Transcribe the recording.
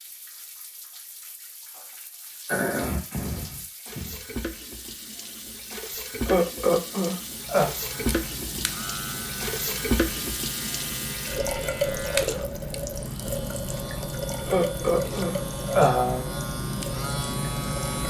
(no speech)